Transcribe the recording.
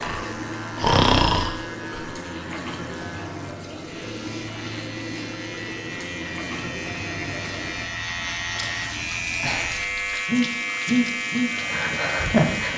(no speech)